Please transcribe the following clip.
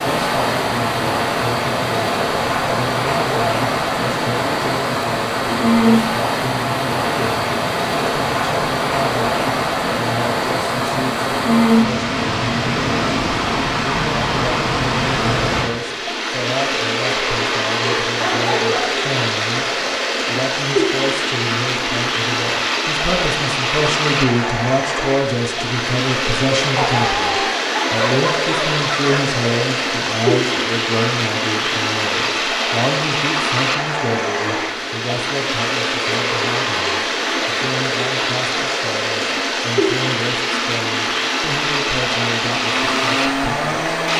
Towards us to recover possession of the temple. At length the king threw his hands, the eyes were grown haggard and old. While his deep sunk in his reverie, the wrestler partners was right behind him. The feeling ran across the shoulders, and the feeling voice exclaimed, "Who will tell me about the